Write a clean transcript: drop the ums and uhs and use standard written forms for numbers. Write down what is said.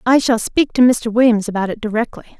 I shall speak to Mr. Williams about it directly.